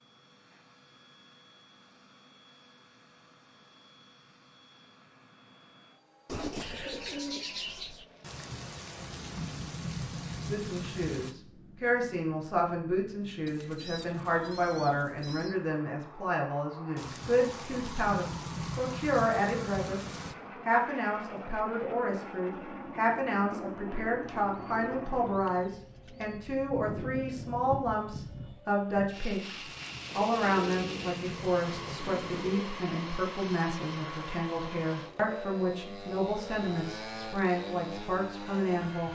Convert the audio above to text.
Boots and shoes. Kerosene will soften boots and shoes which have been hardened by water and render them as pliable as new. Good tooth powder. Procure at a druggist's half an ounce of powdered orris root, half an ounce of prepared chalk finely pulverized, and 2 or 3 small lumps of Dutch pink. All around them, like a forest, swept the deep and empurpled masses of her tangled hair, heart from which noble sentiments sprang like sparks from an anvil.